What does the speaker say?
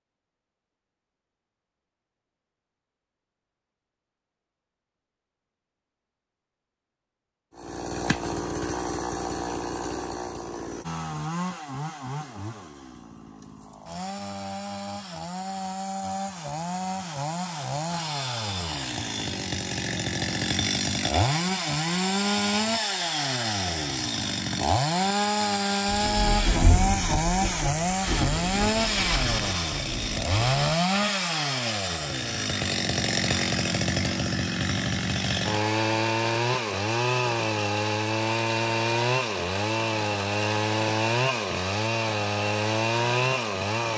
(no speech)